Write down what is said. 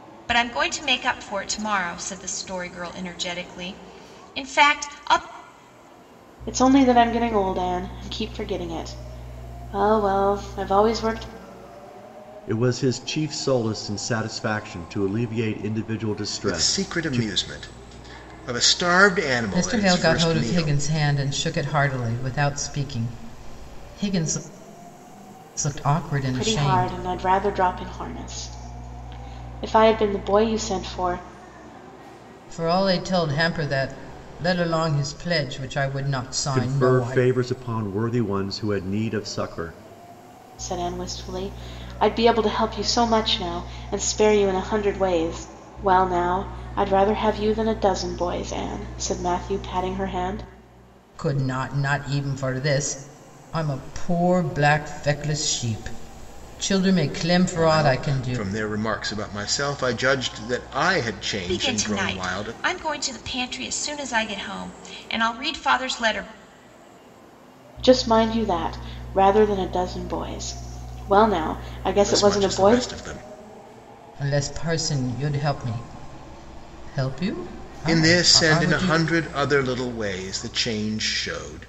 "But I'm going to make up for it tomorrow," said the Story Girl energetically. "In fact, It's only that I'm getting old, Anne, and keep forgetting it. Oh, well, I've always worked..." It was his chief solace and satisfaction to alleviate individual distress. The secret amusement of a starved animal. Mr. Hale got hold of Higgins' hand and shook it heartily, without speaking. Higgins looked awkward and ashamed. Pretty hard, and I'd rather drop in harness. If I had been the boy you sent for all they told Hamper that, let alone his pledge, which I would not sign. Confer favors upon worthy ones who had need of succor, said Anne wistfully. I'd be able to help you so much now, and spare you in 100 ways. Well now, I'd rather have you than a dozen boys, Anne, said Matthew, patting her hand. Could not even for this. I'm a poor, black, feckless sheep. Children may climb for aught I can do. From their remarks about myself, I judged that I had changed and grown wild. I'm going to the pantry as soon as I get home, and I'll read Father's letter. Just mind you that, rather than a dozen boys. Well now, I guess it wasn't a boy. Unless, Parson, you'd help me. Help you? In this and in 100 other little ways the change showed.